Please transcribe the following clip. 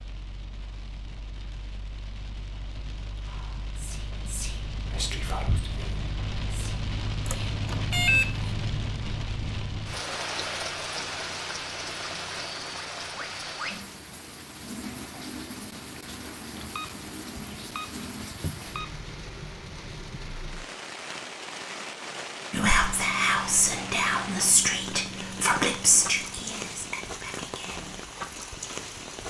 Mystery follows to me. You out the house and down the street, from lips to ears and back again.